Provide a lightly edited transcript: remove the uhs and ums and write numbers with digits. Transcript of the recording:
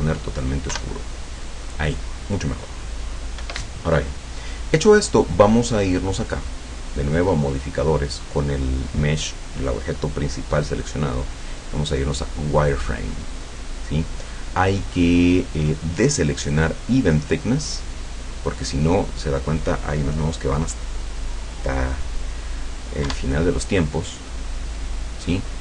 poner totalmente oscuro. Ahí, mucho mejor. Ahora bien, hecho esto, vamos a irnos acá de nuevo a modificadores con el mesh, el objeto principal seleccionado. Vamos a irnos a wireframe, ¿sí? Hay que deseleccionar even thickness, porque si no se da cuenta hay unos nodos que van hasta el final de los tiempos, ¿sí?